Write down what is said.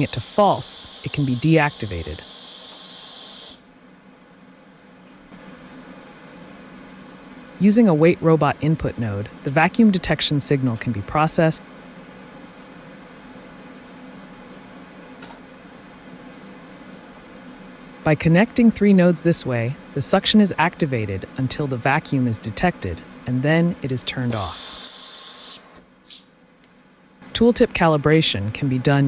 it to false, it can be deactivated. Using a Wait Robot input node, the vacuum detection signal can be processed by connecting 3 nodes this way. The suction is activated until the vacuum is detected, and then it is turned off. Tooltip calibration can be done